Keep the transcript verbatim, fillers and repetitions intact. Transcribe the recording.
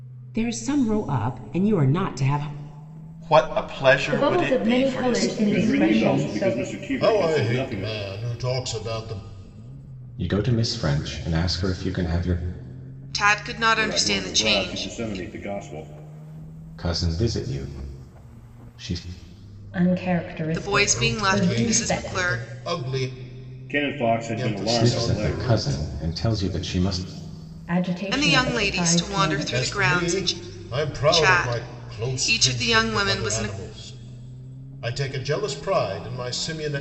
There's some row up, and you are not to have... What a pleasure would it be for his... How I hate a man who talks about them. You go to Miss French and ask her if you can have your... Tad could not understand the change. Cousin visit you. She's... Uncharacteristic. The boys being left with Missus McClure. Ugly. Cannon Fox had been alarmed. Sniffs at their cousin and tells you that she must... Agitation and the young ladies to wander through the grounds and I'm proud chat. Of my close Each of the young women was in a... I take a jealous pride in my simian